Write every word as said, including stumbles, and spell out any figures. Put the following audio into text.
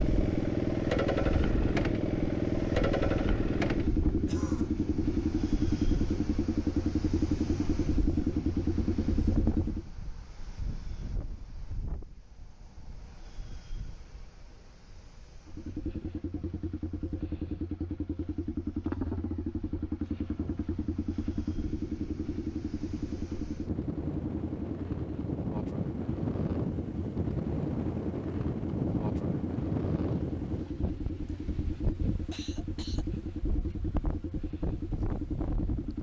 (no speech)